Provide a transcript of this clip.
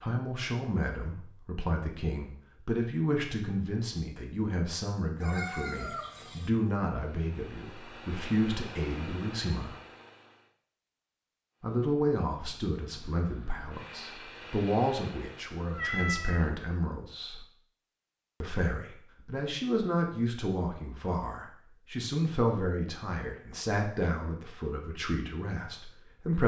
"I will show, madam," replied the King; "but if you wish to convince me that you have some regard for me, do not, I beg of you, refuse to aid Bellissima." A little way off stood a splendid palace, the walls of which were of transparent emeralds. The Fairy, but as she was not used to walking far, she soon felt very tired, and sat down at the foot of a tree to rest, and presently